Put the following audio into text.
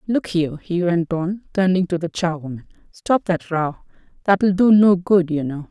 "Look here," he went on, turning to the charwoman. "Stop that row. That'll do no good, you know."